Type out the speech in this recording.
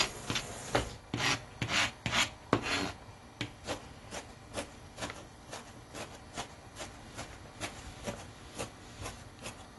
(no speech)